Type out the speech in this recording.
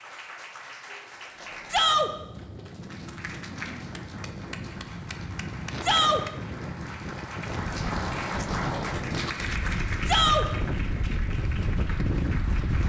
Go! Go! Go!